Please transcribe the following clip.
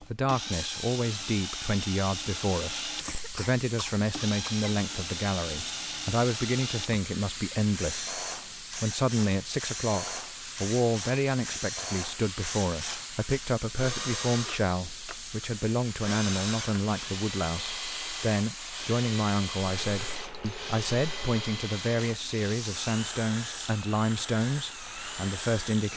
The darkness, always deep 20 yards before us, prevented us from estimating the length of the gallery, and I was beginning to think it must be endless, when suddenly at 6 o'clock a wall very unexpectedly stood before us. I picked up a perfectly formed shell, which had belonged to an animal not unlike the woodlouse. Then, joining my uncle, I said, pointing to the various series of sandstones and limestones, and the first indication